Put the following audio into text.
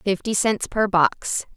50 cents per box.